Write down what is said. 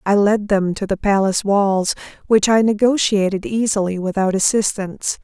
I led them to the palace walls, which I negotiated easily without assistance.